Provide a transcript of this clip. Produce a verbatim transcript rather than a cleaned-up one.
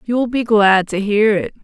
You'll be glad to hear it.